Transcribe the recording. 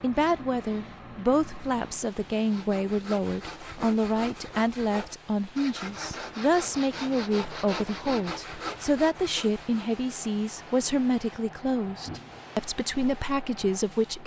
In bad weather both flaps of the gangway were lowered, on the right and left on hinges, thus making a roof over the hold, so that the ship in heavy seas was hermetically closed, except between the packages of which